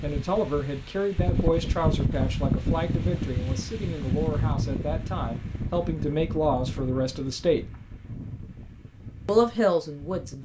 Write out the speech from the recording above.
and Tulliver had carried that boy's trouser patch like a flag to victory and was sitting in the lower house at that time helping to make laws for the rest of the state. Full of hills and woods and